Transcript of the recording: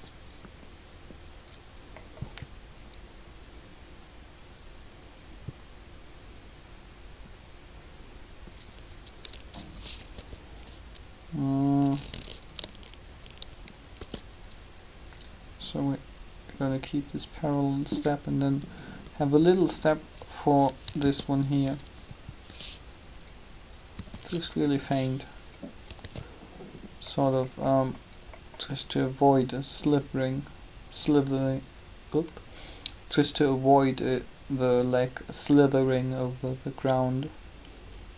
So we're gonna keep this parallel step and then have a little step for this one here. Just really faint, sort of just to avoid a slithering, just to avoid the leg slithering over the ground.